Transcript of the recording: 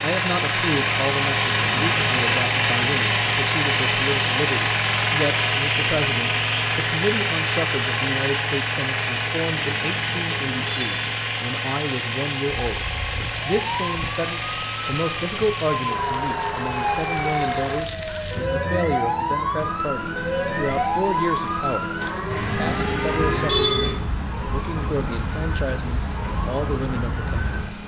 I have not approved all the methods recently adopted by women in pursuit of their political liberty. Yet, Mr. President, the Committee on Suffrage of the United States Senate was formed in 1883, when I was 1 year old. This same the most difficult argument to meet among the 7 million voters is the failure of the Democratic Party, throughout 4 years in power, to pass the federal suffrage amendment, working toward the enfranchisement of all the women of the country.